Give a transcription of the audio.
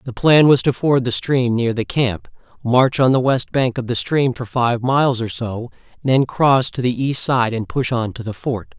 The plan was to ford the stream near the camp, march on the west bank of the stream for 5 miles or so, then cross to the east side and push on to the fort.